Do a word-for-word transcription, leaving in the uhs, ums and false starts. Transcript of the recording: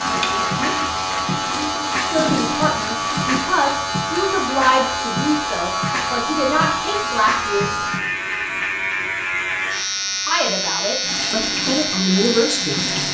chosen partner because he was obliged to do so, but he did not hate Blackbeard's quiet about it. But, but on the university,